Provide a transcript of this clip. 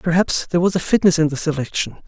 Perhaps there was a fitness in the selection.